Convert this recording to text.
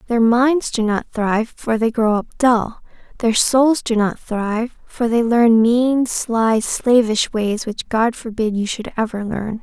Their minds do not thrive, for they grow up dull. Their souls do not thrive, for they learn mean, sly, slavish ways which God forbid you should ever learn.